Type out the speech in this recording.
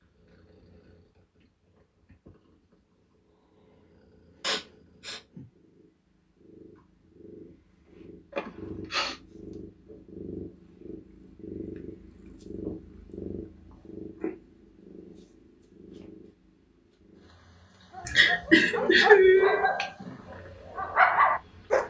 (no speech)